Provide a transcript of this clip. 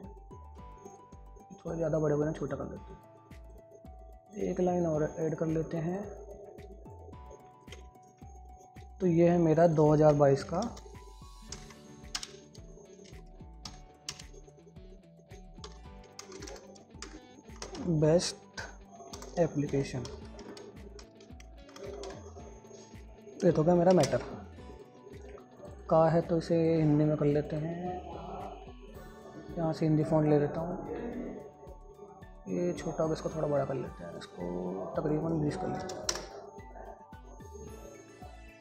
थोड़ा ज़्यादा बड़े बड़े छोटा कर लेते हैं। एक लाइन और ऐड कर लेते हैं। तो ये है मेरा 2022 का बेस्ट एप्लीकेशन। ये तो क्या मेरा मैटर का है, तो इसे हिंदी में कर लेते हैं। यहाँ से हिंदी फ़ॉन्ट ले लेता हूँ। ये छोटा, अब इसको थोड़ा बड़ा कर लेते हैं, इसको तकरीबन 20 कर लेते हैं।